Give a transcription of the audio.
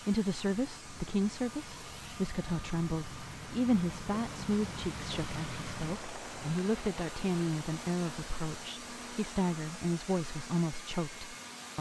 Into the service? The king's service? Mousqueton trembled. Even his fat, smooth cheeks shook as he spoke, and he looked at D'Artagnan with an air of reproach. He staggered, and his voice was almost choked.